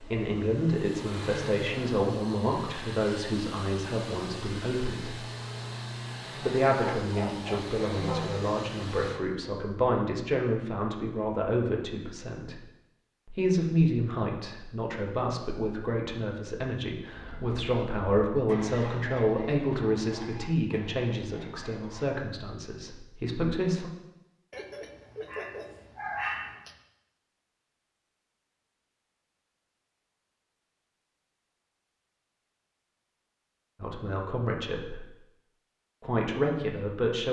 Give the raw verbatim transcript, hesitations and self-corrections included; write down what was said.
In England, its manifestations are more marked for those whose eyes have once been opened. But the average when the individuals belonging to a large number of groups are combined is generally found to be rather over two percent. He is of medium height, not robust but with great nervous energy, with strong power of will and self-control, able to resist fatigue and changes of external circumstances. He spoke to his male comradeship, quite regular but showing